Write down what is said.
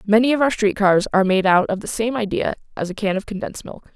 Many of our streetcars are made out of the same idea as a can of condensed milk.